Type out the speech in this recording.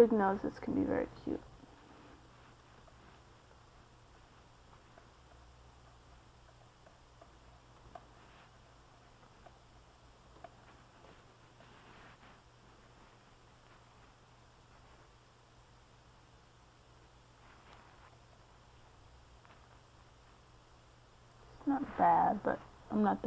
Big noses can be very cute. It's not bad, but I'm not